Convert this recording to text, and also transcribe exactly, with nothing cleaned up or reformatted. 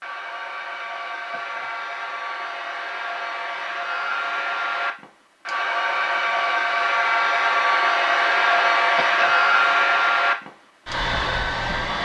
(no speech)